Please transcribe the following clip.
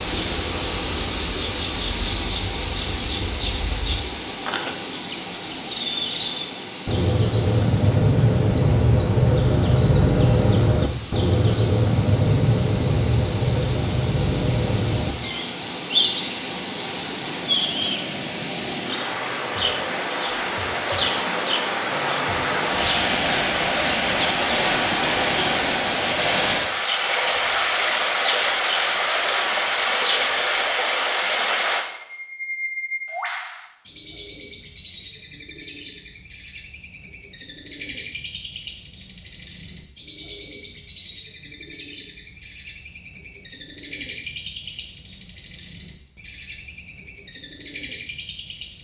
(no speech)